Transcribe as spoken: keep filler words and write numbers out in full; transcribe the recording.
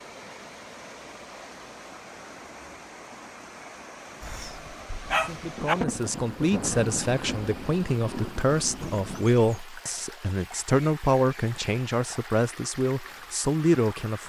Simply promises complete satisfaction, the quenching of the thirst of will. An external power can change or suppress this will, so little can a